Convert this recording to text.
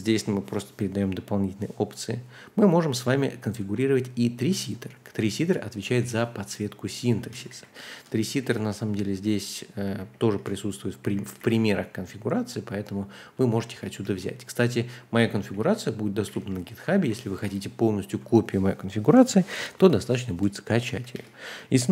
Здесь мы просто передаем дополнительные опции. Мы можем с вами конфигурировать и триситер. Триситер отвечает за подсветку синтаксиса. Триситер на самом деле здесь тоже присутствует в примерах конфигурации, поэтому вы можете их отсюда взять. Кстати, моя конфигурация будет доступна на GitHub. Если вы хотите полностью копию моей конфигурации, то достаточно будет скачать ее.